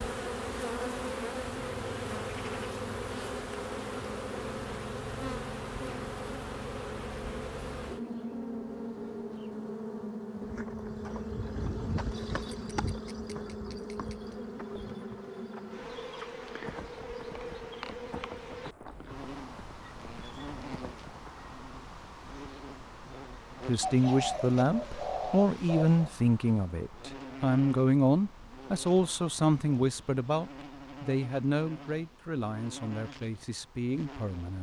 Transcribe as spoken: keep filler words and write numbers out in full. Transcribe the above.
To extinguish the lamp, or even thinking of it. I'm going on, as also something whispered about. They had no great reliance on their places being permanent.